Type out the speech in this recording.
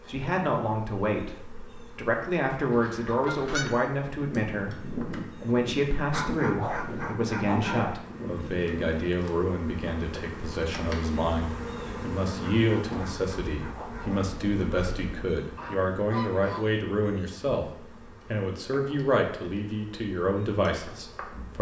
She had not long to wait. Directly afterwards the door was opened wide enough to admit her, and when she had passed through, it was again shut. A vague idea of ruin began to take possession of his mind. He must yield to necessity. He must do the best he could. You are going the right way to ruin yourself, and it would serve you right to leave you to your own devices.